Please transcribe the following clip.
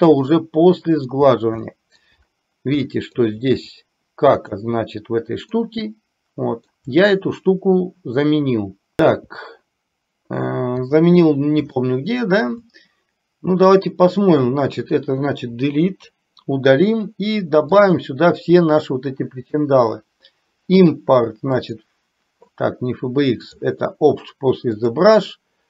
это уже после сглаживания. Видите, что здесь как, значит, в этой штуке. Вот. Я эту штуку заменил. Так. Заменил, не помню где, да. Ну, давайте посмотрим. Значит, это значит delete. Удалим и добавим сюда все наши вот эти причиндалы. Import, значит, так, не FBX, это opt после ZBrush.